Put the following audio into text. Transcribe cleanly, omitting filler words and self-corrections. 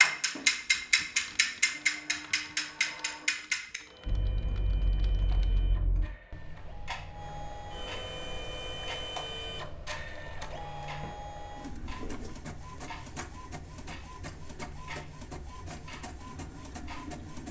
(no speech)